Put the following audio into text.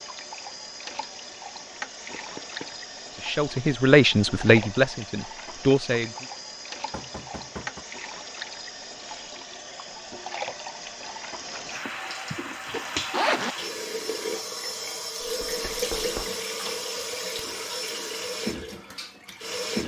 To shelter his relations with Lady Blessington, D'Orsay agreed.